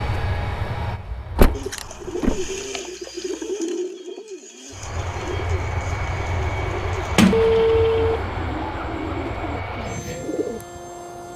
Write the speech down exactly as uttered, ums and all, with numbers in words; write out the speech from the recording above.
(no speech)